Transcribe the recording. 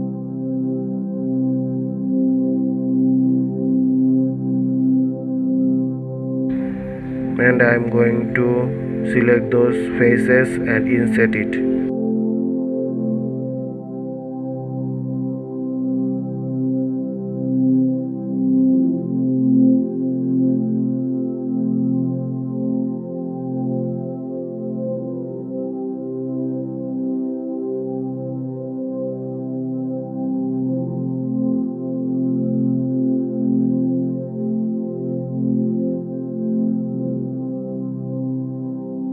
And I am going to select those faces and insert it.